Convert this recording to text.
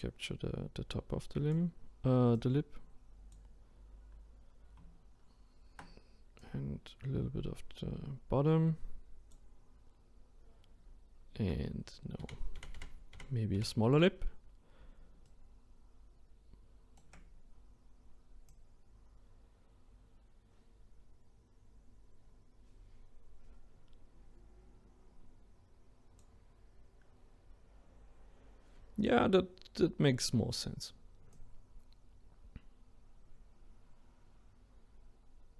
capture the top of the lip, and a little bit of the bottom, and no, maybe a smaller lip. Yeah, that makes more sense.